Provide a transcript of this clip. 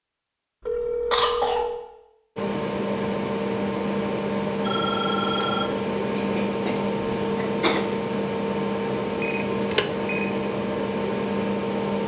(no speech)